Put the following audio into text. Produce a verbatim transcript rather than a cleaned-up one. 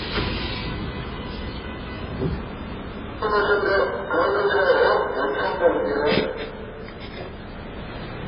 (no speech)